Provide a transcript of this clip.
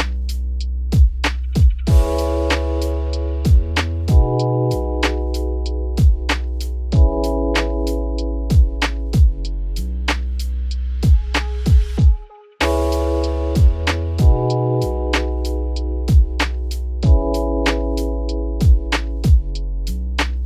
(no speech)